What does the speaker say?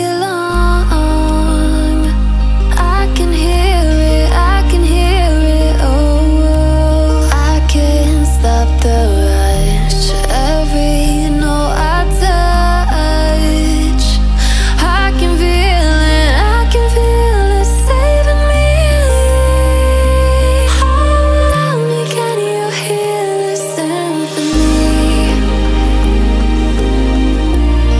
(no speech)